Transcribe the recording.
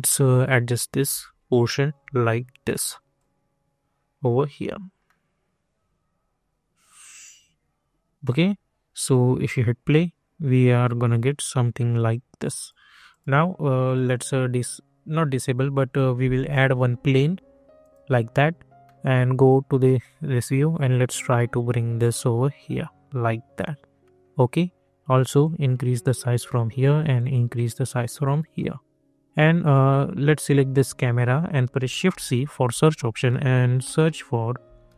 let's adjust this portion like this over here. Okay, so if you hit play, we are gonna get something like this. Now let's not disable, but we will add one plane like that and go to this view, and let's try to bring this over here like that. Okay, also increase the size from here and increase the size from here. And let's select this camera and press Shift C for search option and search for